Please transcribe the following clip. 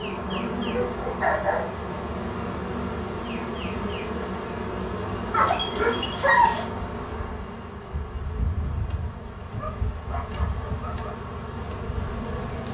(no speech)